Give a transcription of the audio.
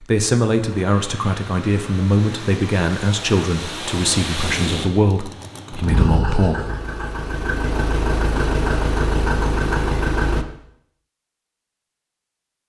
They assimilated the aristocratic idea from the moment they began, as children, to receive impressions of the world. He made a long pause.